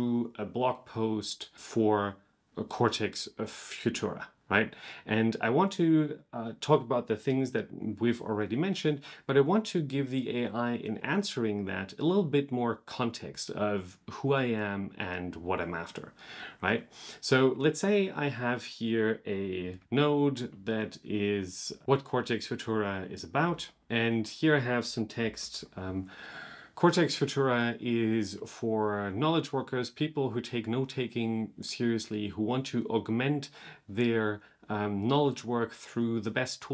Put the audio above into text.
a blog post for Cortex Futura, right? And I want to talk about the things that we've already mentioned, but I want to give the AI in answering that a little bit more context of who I am and what I'm after, right? So let's say I have here a node that is what Cortex Futura is about. And here I have some text. Cortex Futura is for knowledge workers, people who take note-taking seriously, who want to augment their knowledge work through the best tools